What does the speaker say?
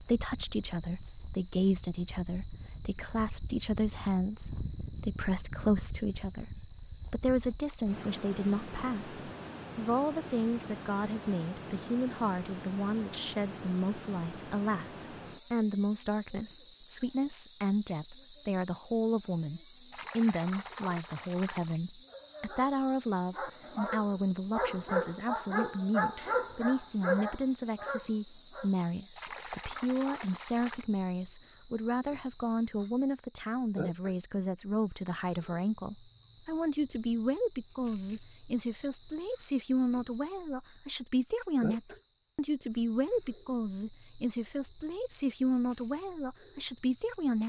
They touched each other, they gazed at each other, they clasped each other's hands, they pressed close to each other. But there was a distance which they did not pass. Of all the things that God has made, the human heart is the one which sheds the most light, alas, and the most darkness. Sweetness and depth, they are the whole of woman. In them lies the whole of heaven. At that hour of love, an hour when voluptuousness is absolutely mute, beneath the omnipotence of ecstasy, Marius, the pure and seraphic Marius, would rather have gone to a woman of the town than have raised Cosette's robe to the height of her ankle. I want you to be well, because in the first place, if you are not well, I should be very unhappy. I want you to be well, because in the first place, if you are not well, I should be very unhappy.